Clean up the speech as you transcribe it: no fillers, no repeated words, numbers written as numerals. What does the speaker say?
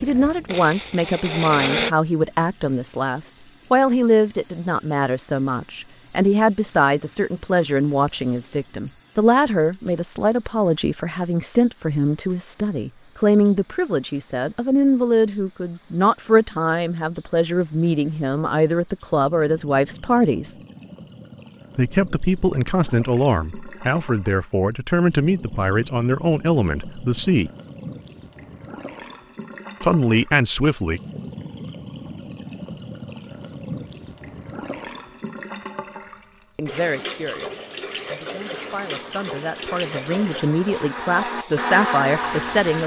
He did not at once make up his mind how he would act on this last. While he lived it did not matter so much, and he had besides a certain pleasure in watching his victim. The latter made a slight apology for having sent for him to his study, claiming the privilege, he said, of an invalid who could not for a time have the pleasure of meeting him either at the club or at his wife's parties. They kept the people in constant alarm. Alfred, therefore, determined to meet the pirates on their own element, the sea. Suddenly and swiftly, very curious, and began to file asunder that part of the ring which immediately clasped the sapphire, the setting of